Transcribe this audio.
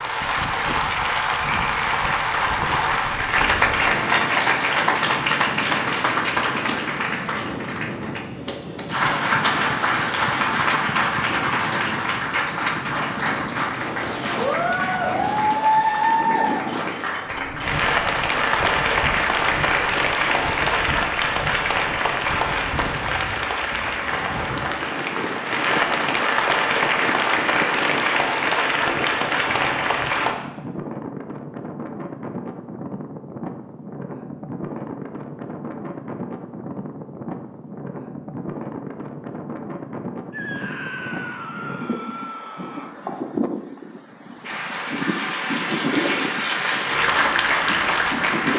(no speech)